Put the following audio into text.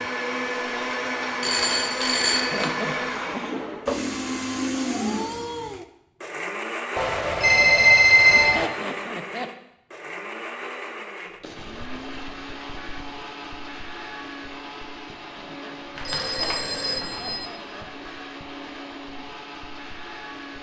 (no speech)